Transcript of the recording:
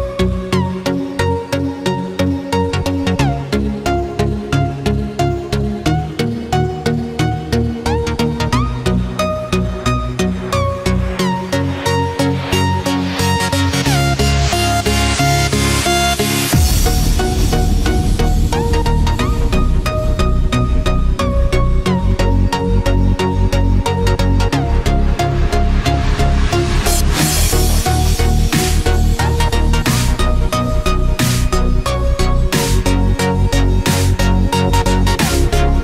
(no speech)